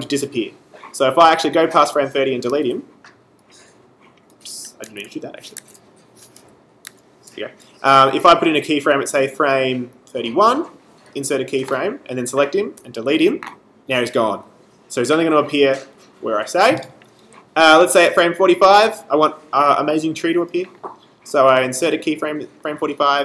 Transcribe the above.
disappear. So if I actually go past frame 30 and delete him, oops, I didn't mean to do that actually. There you go. If I put in a keyframe at say frame 31, insert a keyframe, and then select him and delete him, now he's gone. So he's only going to appear where I say. Let's say at frame 45, I want Amazing Tree to appear. So I insert a keyframe at frame 45,